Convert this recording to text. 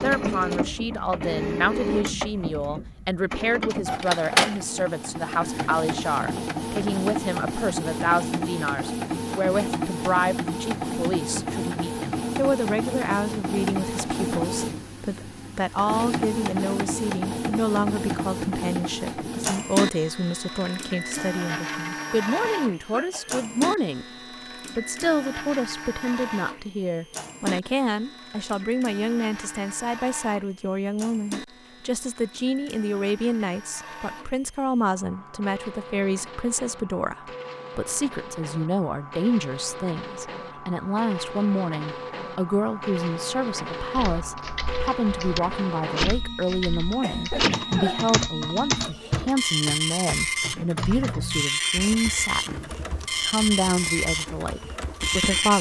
Thereupon Rashid al-Din mounted his she-mule and repaired with his brother and his servants to the house of Ali Shar, taking with him a purse of 1,000 dinars, wherewith to bribe the chief of police should he meet him. There were the regular hours of reading with his pupils, but that all giving and no receiving would no longer be called companionship, as in the old days when Mr. Thornton came to study under him. "Good morning, Tortoise, good morning." But still the tortoise pretended not to hear. "When I can, I shall bring my young man to stand side by side with your young woman, just as the genie in the Arabian Nights brought Prince Caerlmazen to match with the fairies Princess Badoura." But secrets, as you know, are dangerous things, and at last one morning, a girl who was in the service of the palace happened to be walking by the lake early in the morning and beheld a wonderfully handsome young man in a beautiful suit of green satin come down to the edge of the lake with her father.